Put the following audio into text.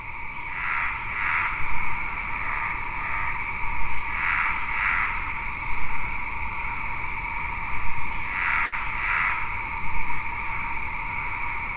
(no speech)